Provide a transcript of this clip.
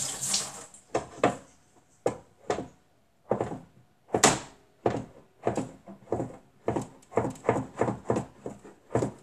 (no speech)